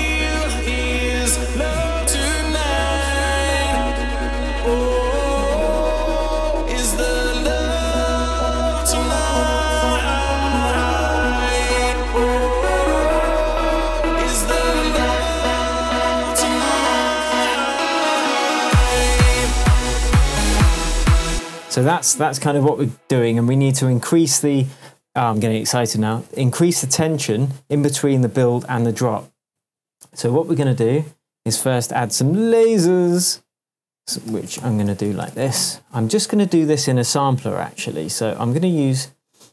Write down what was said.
So that's kind of what we're doing, and we need to increase the, I'm getting excited now, increase the tension in between the build and the drop. So what we're going to do is first add some lasers, which I'm going to do like this. I'm just going to do this in a sampler actually. So I'm going to use